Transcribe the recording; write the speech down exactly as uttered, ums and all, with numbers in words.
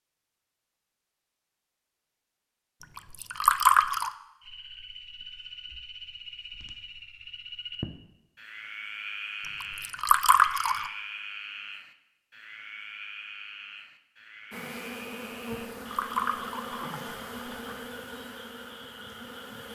(no speech)